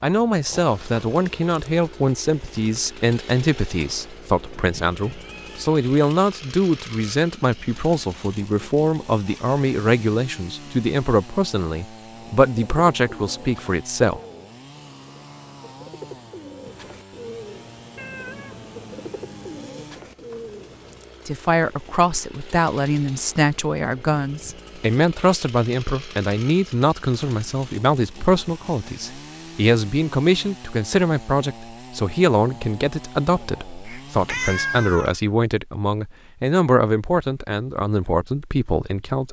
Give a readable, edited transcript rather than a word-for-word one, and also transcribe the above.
I know myself that one cannot help one's sympathies and antipathies, thought Prince Andrew, so it will not do to present my proposal for the reform of the army regulations to the Emperor personally, but the project will speak for itself. To fire across it without letting them snatch away our guns. A man trusted by the Emperor, and I need not concern myself about his personal qualities. He has been commissioned to consider my project, so he alone can get it adopted, thought Prince Andrew as he waited among a number of important and unimportant people in Count